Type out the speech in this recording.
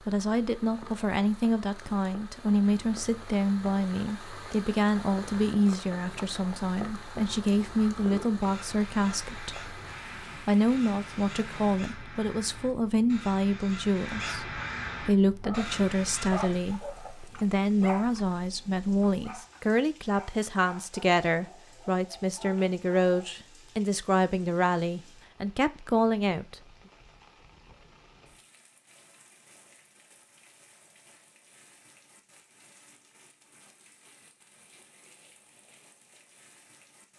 But as I did not offer anything of that kind, only made her sit down by me, they began all to be easier after some time, and she gave me the little box or casket. I know not what to call it, but it was full of invaluable jewels. They looked at each other steadily, and then Nora's eyes met Wally's. Curly clapped his hands together, writes Mr. Minnigerode in describing the rally, and kept calling out,